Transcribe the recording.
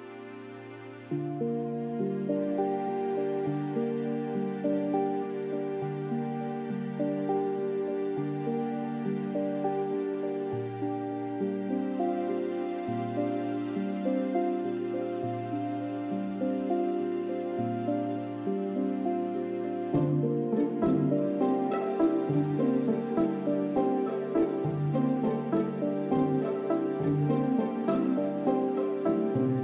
(no speech)